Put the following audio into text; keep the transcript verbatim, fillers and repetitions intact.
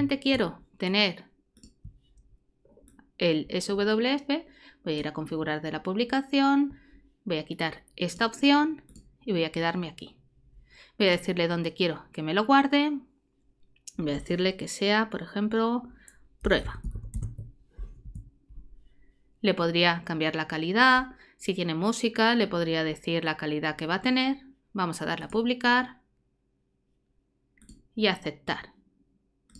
quiero tener el S W F, voy a ir a configurar de la publicación, voy a quitar esta opción y voy a quedarme aquí. Voy a decirle dónde quiero que me lo guarde. Voy a decirle que sea, por ejemplo, prueba. Le podría cambiar la calidad. Si tiene música, le podría decir la calidad que va a tener. Vamos a darle a publicar y a aceptar.